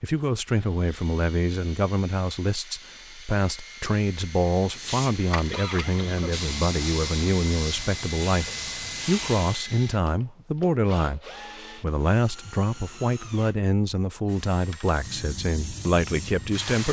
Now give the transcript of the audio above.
If you go straight away from levies and government house lists, past trades balls, far beyond everything and everybody you ever knew in your respectable life, you cross, in time, the borderline, where the last drop of white blood ends and the full tide of black sets in. Lightly kept his temper